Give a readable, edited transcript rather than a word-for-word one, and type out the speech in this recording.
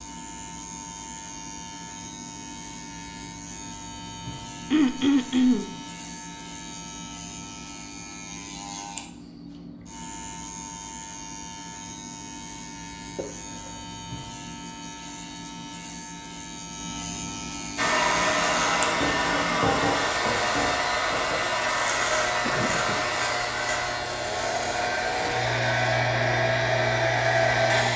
(no speech)